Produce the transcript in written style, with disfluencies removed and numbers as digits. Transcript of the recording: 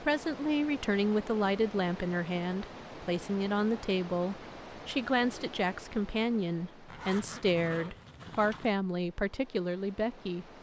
Presently returning with the lighted lamp in her hand, placing it on the table, she glanced at Jack's companion, and stared, poor family, particularly Becky.